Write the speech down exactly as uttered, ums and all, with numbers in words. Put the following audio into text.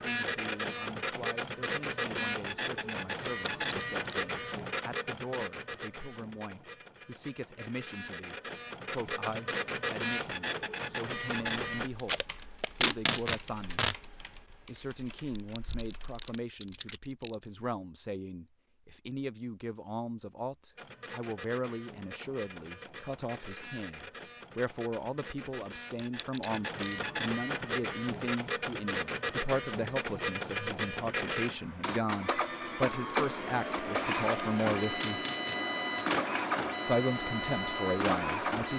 basically like um twice or maybe one day speaking on my servants, they said to me, "At the door is a pilgrim wight who seeketh admission to thee." Quoth I, "Admit him." So he came in, and behold, he was a Khorasani. A certain king once made proclamation to the people of his realm, saying, "If any of you give alms of aught, I will verily and assuredly cut off his hand." Wherefore all the people abstained from alms deeds, and none could give anything to anyone. The part of the helplessness of his intoxication had gone, but his first act was to call for more whiskey. Silent contempt for a while, as he